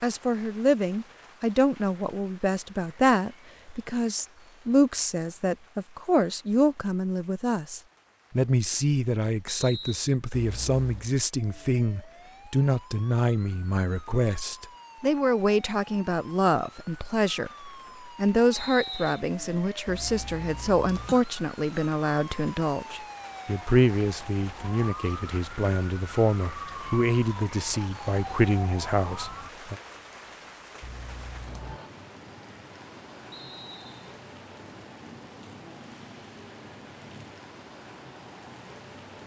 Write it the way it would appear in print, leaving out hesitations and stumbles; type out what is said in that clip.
As for her living, I don't know what will be best about that, because Luke says that of course you'll come and live with us." "Let me see that I excite the sympathy of some existing thing. Do not deny me my request." They were away talking about love and pleasure, and those heart-throbbings in which her sister had so unfortunately been allowed to indulge. He had previously communicated his plan to the former, who aided the deceit by quitting his house.